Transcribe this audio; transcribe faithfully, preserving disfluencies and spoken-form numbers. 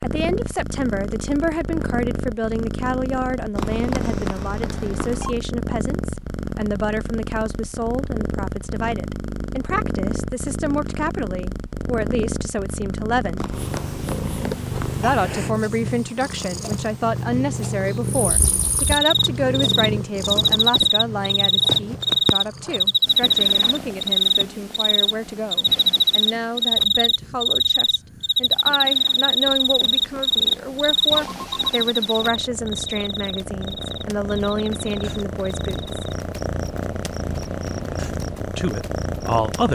At the end of September, the timber had been carted for building the cattle yard on the land that had been allotted to the Association of Peasants, and the butter from the cows was sold and the profits divided. In practice, the system worked capitally, or at least so it seemed to Levin. That ought to form a brief introduction, which I thought unnecessary before. He got up to go to his writing table, and Laska, lying at his feet, got up too, stretching and looking at him as though to inquire where to go. And now that bent, hollow chest, and I, not knowing what would become of me, or wherefore. There were the bulrushes and the Strand magazines, and the linoleum sandy from the boys' boots. To it, all other